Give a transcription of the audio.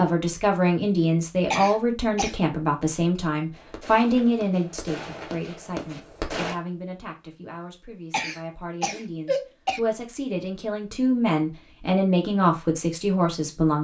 However, discovering Indians, they all returned to camp about the same time, finding it in a state of great excitement, it having been attacked a few hours previously by a party of Indians, who had succeeded in killing 2 men and in making off with 60 horses belonging